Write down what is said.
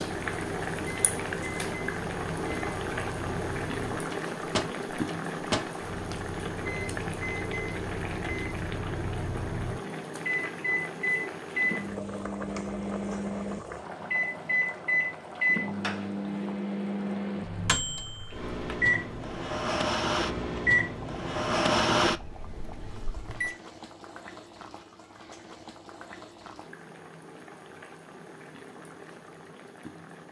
(no speech)